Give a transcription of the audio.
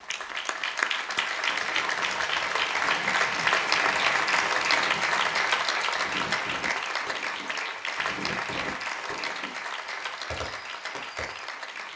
(no speech)